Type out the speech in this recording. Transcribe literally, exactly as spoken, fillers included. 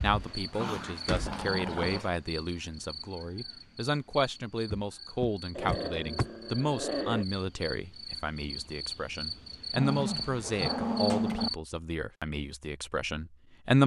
Now the people, which is thus carried away by the illusions of glory, is unquestionably the most cold and calculating, the most unmilitary, if I may use the expression, and the most prosaic of all the peoples of the earth, I may use the expression, and the